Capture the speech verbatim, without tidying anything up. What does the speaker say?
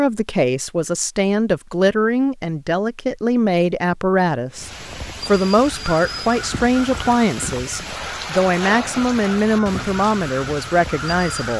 of the case was a stand of glittering and delicately made apparatus, for the most part quite strange appliances, though a maximum and minimum thermometer was recognizable.